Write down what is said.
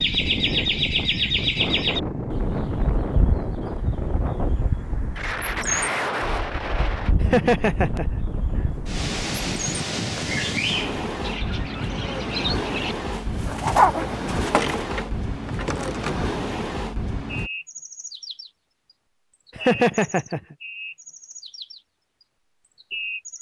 (no speech)